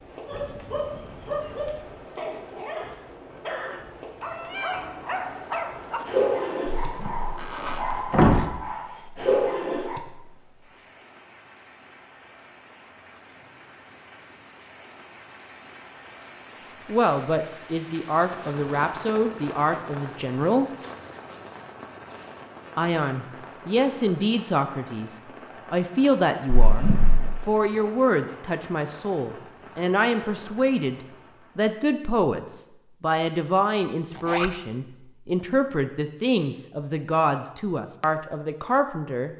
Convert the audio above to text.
Well, but is the art of the rhapsode the art of the general? Ion: Yes, indeed, Socrates. I feel that you are, for your words touch my soul, and I am persuaded that good poets, by a divine inspiration, interpret the things of the gods to us. Art of the carpenter